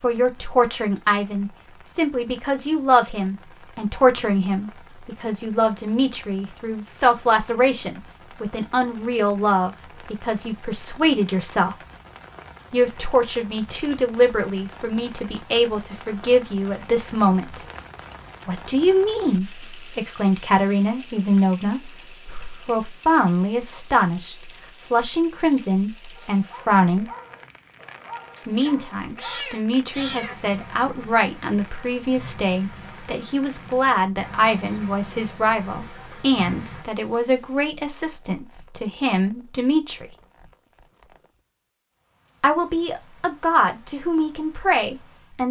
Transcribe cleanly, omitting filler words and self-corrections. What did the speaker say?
for you're torturing Ivan simply because you love him, and torturing him because you love Dmitri through self-laceration with an unreal love because you've persuaded yourself. You have tortured me too deliberately for me to be able to forgive you at this moment." "What do you mean?" exclaimed Katerina Ivanovna, profoundly astonished, flushing crimson and frowning. Meantime, Dmitri had said outright on the previous day that he was glad that Ivan was his rival, and that it was a great assistance to him, Dmitri. "I will be a god to whom he can pray,